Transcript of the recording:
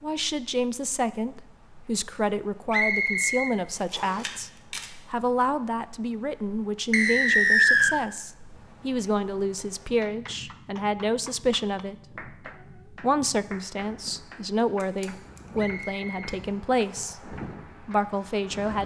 Why should James II, whose credit required the concealment of such acts, have allowed that to be written which endangered their success? He was going to lose his peerage, and had no suspicion of it. One circumstance is noteworthy. Gwynplaine had taken place. Barkilphedro had